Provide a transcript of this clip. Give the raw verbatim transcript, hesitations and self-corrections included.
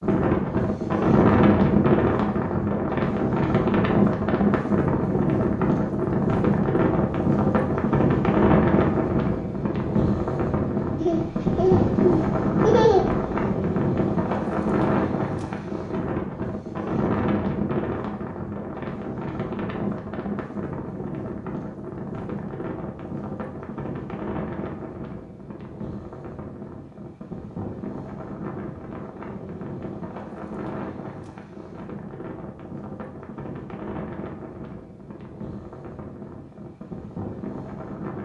(no speech)